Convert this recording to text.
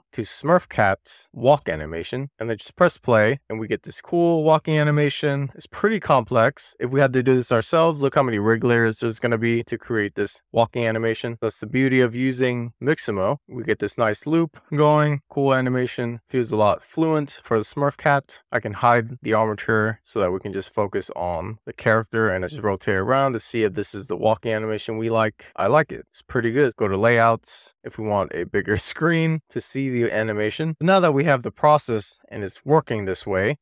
to Smurfcat's walk animation, and then just press play and we get this cool walking animation. It's pretty complex. If we had to do this ourselves, look how many rig layers there's going to be to create this walking animation. That's the beauty of using Mixamo. We get this nice loop going, cool animation, feels a lot fluent. For the Smurfcat, I can hide the armature so that we can just focus on the character and just rotate around to see if this is the walking animation we like. I like it. It's pretty good. Go to layouts if we want a bigger screen to see the animation. Now that we have the process and it's working this way,